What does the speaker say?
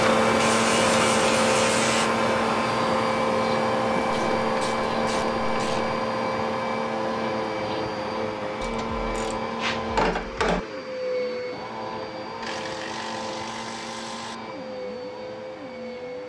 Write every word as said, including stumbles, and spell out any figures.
(no speech)